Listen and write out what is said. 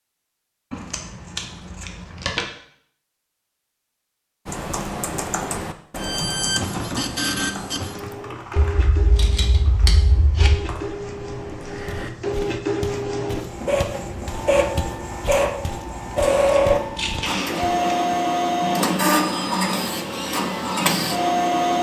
(no speech)